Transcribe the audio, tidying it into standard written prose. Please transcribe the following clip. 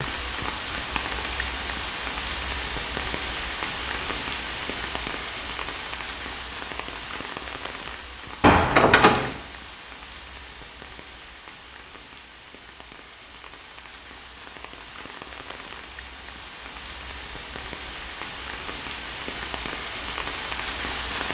(no speech)